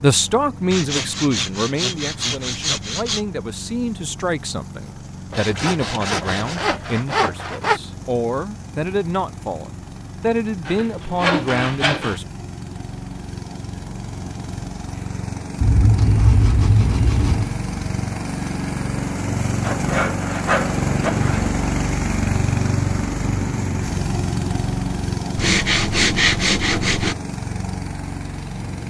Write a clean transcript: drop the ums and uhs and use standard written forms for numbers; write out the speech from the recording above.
The stock means of exclusion remained the explanation of lightning that was seen to strike something that had been upon the ground in the first place, or that it had not fallen, that it had been upon the ground in the first place.